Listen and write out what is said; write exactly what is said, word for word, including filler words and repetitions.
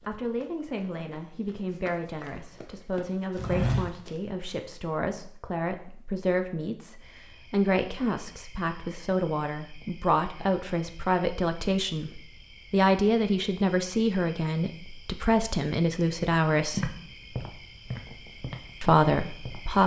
After leaving Saint Helena he became very generous, disposing of a great quantity of ship's stores, claret, preserved meats, and great casks packed with soda water, brought out for his private delectation. The idea that he should never see her again depressed him in his lucid hours. Father,